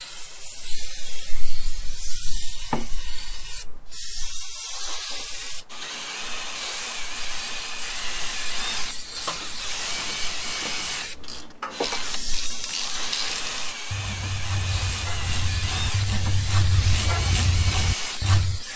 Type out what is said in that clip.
(no speech)